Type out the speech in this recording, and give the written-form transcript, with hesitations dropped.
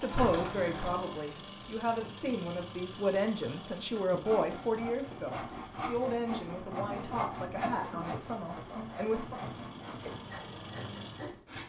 Suppose, very probably, you haven't seen one of these wood engines since you were a boy 40 years ago. The old engine with a wide top like a hat on its funnel, and with